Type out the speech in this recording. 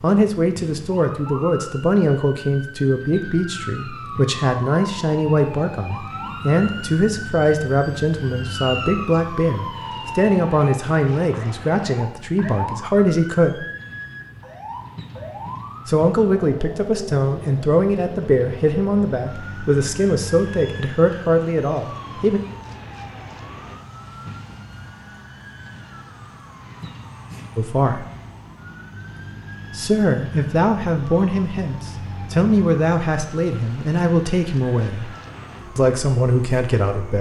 On his way to the store through the woods, the bunny uncle came to a big beech tree, which had nice shiny white bark on it, and to his surprise the rabbit gentleman saw a big black bear standing up on his hind legs and scratching at the tree bark as hard as he could. So Uncle Wiggily picked up a stone and throwing it at the bear hit him on the back, where the skin was so thick it hurt hardly at all. So far. Sir, if thou have borne him hence, tell me where thou hast laid him, and I will take him away. It's like someone who can't get out of bed.